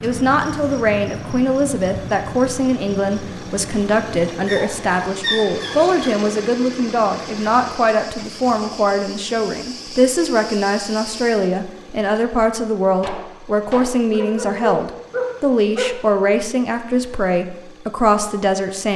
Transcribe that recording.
It was not until the reign of Queen Elizabeth that coursing in England was conducted under established rules. Fullerton was a good-looking dog, if not quite up to the form required in the show ring. This is recognized in Australia and other parts of the world where coursing meetings are held. The leash, or racing after his prey, across the desert sand.